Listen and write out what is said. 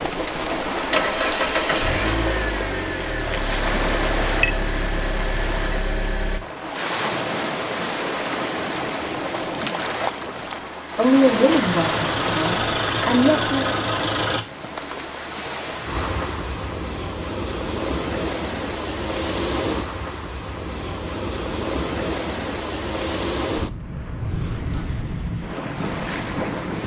Oh, you're really welcome. I love you.